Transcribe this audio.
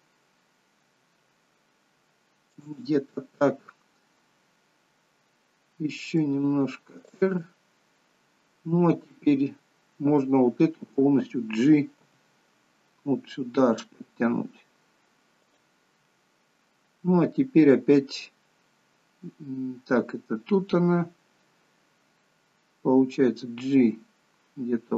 Где-то так. Еще немножко R. Ну а теперь можно вот эту полностью G вот сюда аж подтянуть. Ну а теперь опять так, это тут она. Получается G где-то